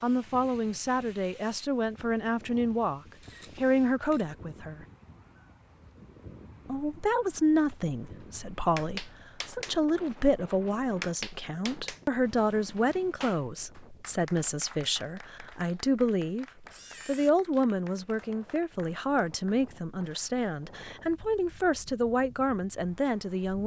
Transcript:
On the following Saturday Esther went for an afternoon walk, carrying her kodak with her. "Oh, that was nothing," said Polly. "Such a little bit of a while doesn't count." "For her daughter's wedding clothes," said Mrs. Fisher, "I do believe," for the old woman was working fearfully hard to make them understand, and pointing first to the white garments and then to the young